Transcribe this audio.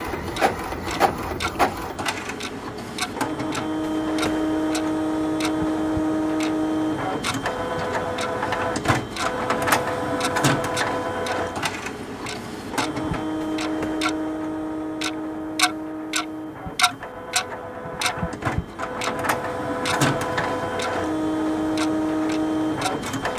(no speech)